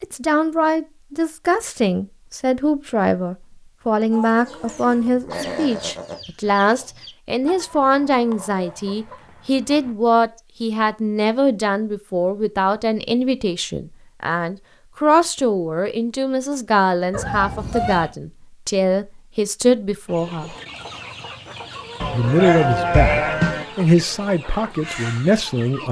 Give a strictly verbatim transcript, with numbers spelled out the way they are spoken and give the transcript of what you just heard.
It's downright disgusting, said Hoopdriver, falling back upon his speech. At last, in his fond anxiety, he did what he had never done before without an invitation, and crossed over into Missus Garland's half of the garden, till he stood before her. The middle of his back and his side pockets were nestling